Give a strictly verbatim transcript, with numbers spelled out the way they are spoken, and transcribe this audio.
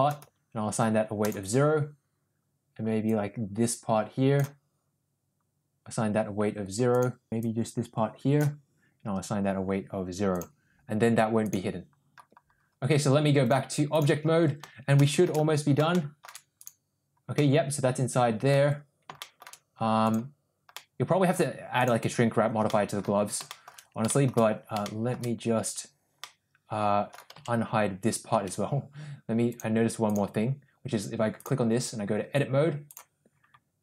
part, and I'll assign that a weight of zero. And maybe like this part here, assign that a weight of zero. Maybe just this part here, and I'll assign that a weight of zero. And then that won't be hidden. Okay, so let me go back to object mode, and we should almost be done. Okay, yep, so that's inside there. Um, you'll probably have to add like a shrink wrap modifier to the gloves, honestly, but uh, let me just uh, unhide this part as well. Let me, I noticed one more thing, which is if I click on this and I go to edit mode,